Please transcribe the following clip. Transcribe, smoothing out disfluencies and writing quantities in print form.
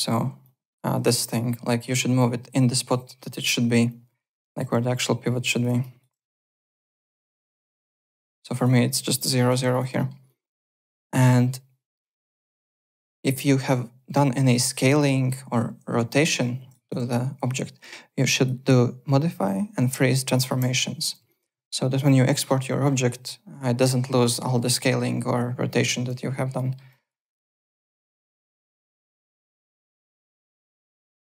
So this thing, like you should move it in the spot that it should be, like where the actual pivot should be. So for me, it's just 0, 0 here. And if you have done any scaling or rotation to the object, you should do modify and freeze transformations, so that when you export your object, it doesn't lose all the scaling or rotation that you have done.